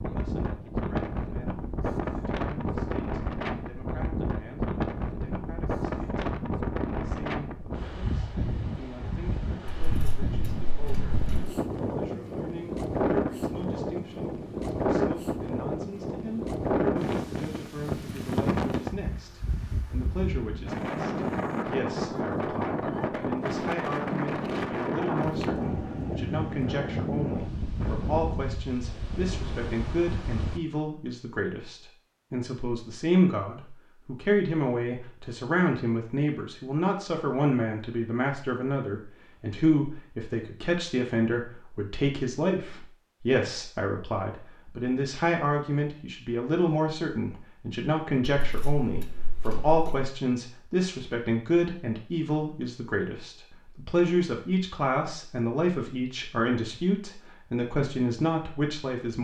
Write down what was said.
Pleasure which is next? Yes, I reply. And in this high argument, we are a little more certain, we should not conjecture only, for of all questions, this respecting good and evil is the greatest. And suppose the same God, who carried him away to surround him with neighbors who will not suffer one man to be the master of another, and who, if they could catch the offender, would take his life. Yes, I replied, but in this high argument you should be a little more certain, and should not conjecture only, for of all questions, this respecting good and evil is the greatest. The pleasures of each class and the life of each are in dispute, and the question is not which life is